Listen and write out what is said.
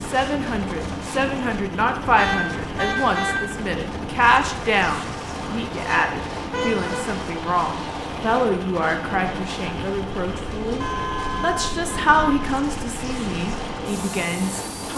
700, 700, not 500. At once, this minute. Cash down, Mitya added, feeling something wrong. Fellow you are, cried Grushenka reproachfully. That's just how he comes to see me, he begins.